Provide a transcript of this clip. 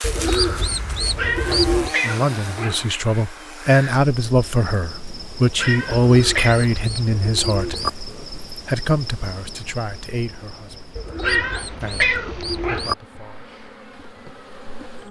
London Lucy's trouble, and out of his love for her, which he always carried hidden in his heart, had come to Paris to try to aid her husband. And